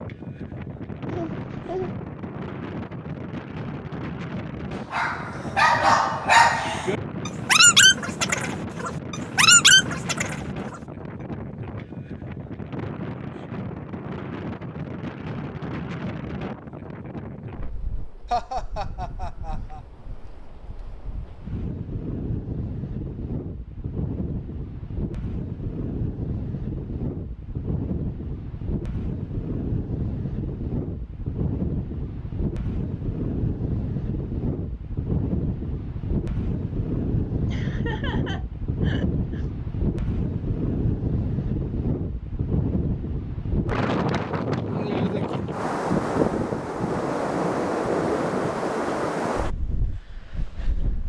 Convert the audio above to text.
(no speech)